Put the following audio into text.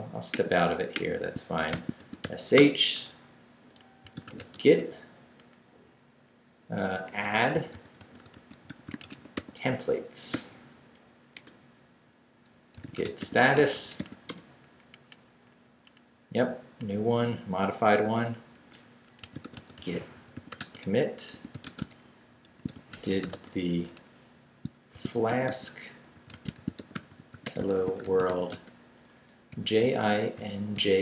I'll step out of it here, that's fine. sh git add templates. Git status. Yep, new one, modified one. Git commit. Did the Flask hello world JINJ